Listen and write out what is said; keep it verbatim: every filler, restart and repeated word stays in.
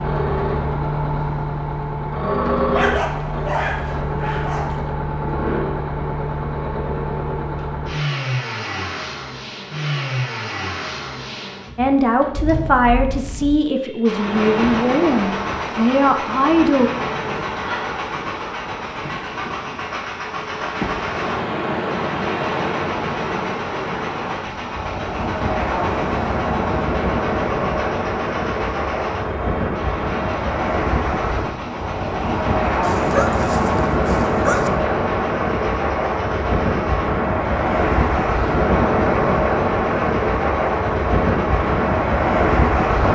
And out to the fire to see if it was really warm. They are idle.